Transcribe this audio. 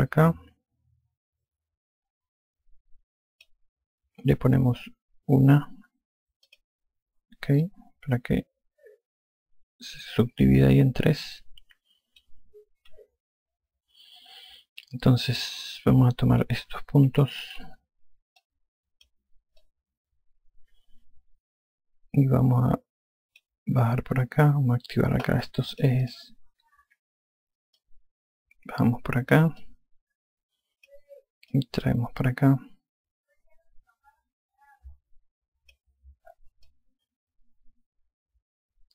acá. Le ponemos una. Ok, para que se subdivida ahí en 3. Entonces vamos a tomar estos puntos y vamos a bajar por acá. Vamos a activar acá estos ejes. Bajamos por acá y traemos para acá.